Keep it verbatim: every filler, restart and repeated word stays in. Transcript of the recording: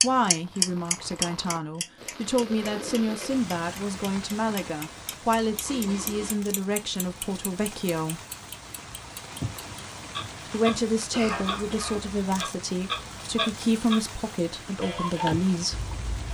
"Why," he remarked to Gaetano, "you told me that Signor Sinbad was going to Malaga, while it seems he is in the direction of Porto Vecchio." He went to this table with a sort of vivacity, took a key from his pocket and opened the valise.